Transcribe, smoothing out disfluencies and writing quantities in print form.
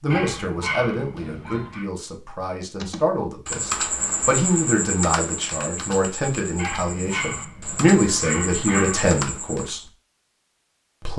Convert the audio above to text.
The minister was evidently a good deal surprised and startled at this, but he neither denied the charge nor attempted any palliation, merely saying that he would attend, of course.